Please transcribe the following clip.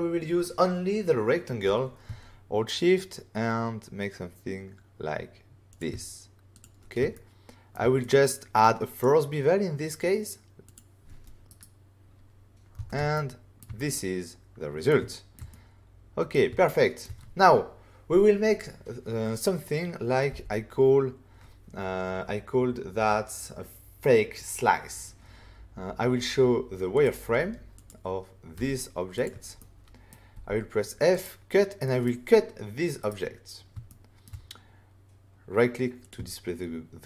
We will use only the rectangle, Alt Shift, and make something like this. Okay, I will just add a first bevel in this case, and this is the result. Okay, perfect. Now we will make something like I called that a fake slice. I will show the wireframe of this object. I will press F, cut, and I will cut this object. Right click to display the